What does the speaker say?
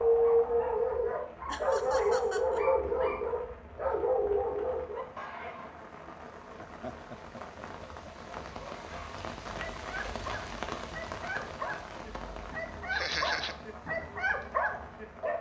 (no speech)